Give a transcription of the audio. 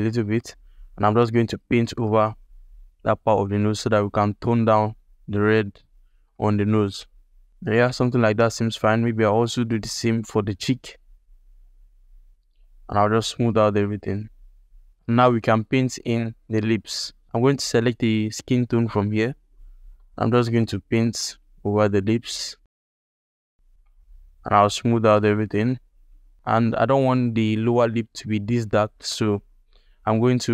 a little bit, and I'm just going to paint over that part of the nose so that we can tone down the red on the nose. Yeah, something like that seems fine. Maybe I'll also do the same for the cheek, and I'll just smooth out everything. Now we can paint in the lips. I'm going to select the skin tone from here. I'm just going to paint over the lips, and I'll smooth out everything. And I don't want the lower lip to be this dark, so I'm going to